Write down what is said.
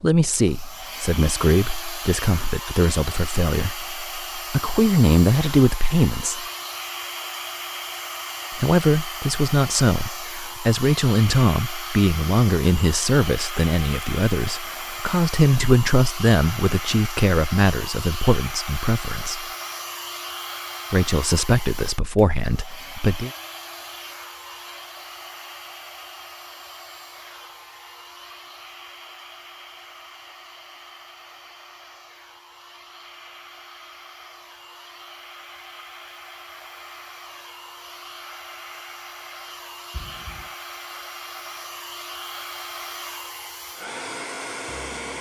"Let me see," said Miss Greeb, discomfited at the result of her failure. A queer name that had to do with payments. However, this was not so, as Rachel and Tom, being longer in his service than any of the others, caused him to entrust them with the chief care of matters of importance and preference. Rachel suspected this beforehand, but did.